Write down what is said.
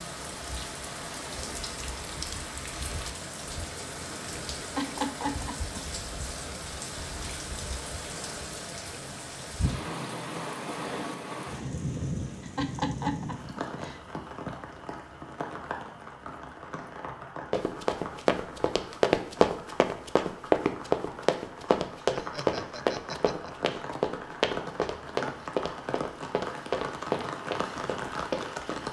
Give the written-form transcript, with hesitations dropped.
(no speech)